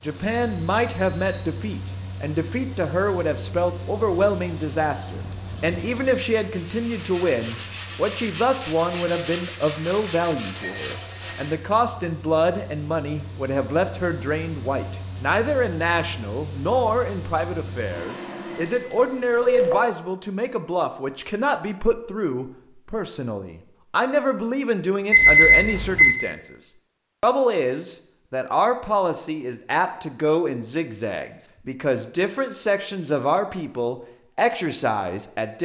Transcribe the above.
Japan might have met defeat, and defeat to her would have spelled overwhelming disaster. And even if she had continued to win, what she thus won would have been of no value to her, and the cost in blood and money would have left her drained white. Neither in national nor in private affairs is it ordinarily advisable to make a bluff which cannot be put through personally. I never believe in doing it under any circumstances. The trouble is that our policy is apt to go in zigzags because different sections of our people exercise at